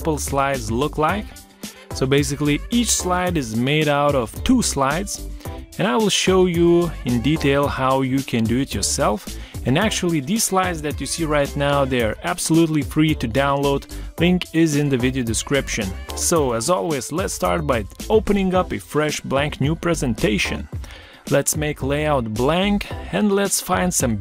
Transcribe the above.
Apple slides look like. So basically each slide is made out of 2 slides, and I will show you in detail how you can do it yourself. And actually these slides that you see right now, they are absolutely free to download. Link is in the video description. So as always, let's start by opening up a fresh blank new presentation. Let's make layout blank and let's find some